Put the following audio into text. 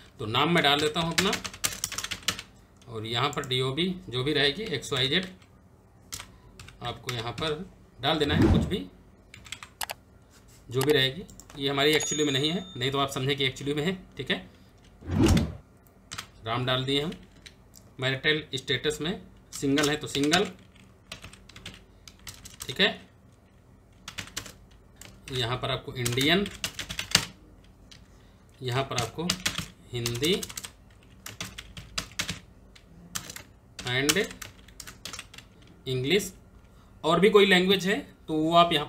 तो नाम मैं डाल देता हूँ अपना, और यहाँ पर DOB जो भी रहेगी XYZ आपको यहाँ पर डाल देना है, कुछ भी जो भी रहेगी। ये हमारी एक्चुअली में नहीं है, नहीं तो आप समझें कि एक्चुअली में है, ठीक है। राम डाल दिए हम। मैरिटल स्टेटस में सिंगल है तो सिंगल, ठीक है। यहाँ पर आपको इंडियन, यहाँ पर आपको हिंदी एंड इंग्लिश, और भी कोई लैंग्वेज है तो वो आप यहाँ